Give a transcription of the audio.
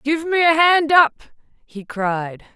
"Give me a hand up!" he cried.